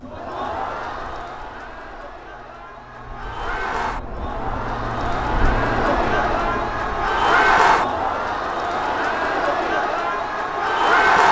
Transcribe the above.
(no speech)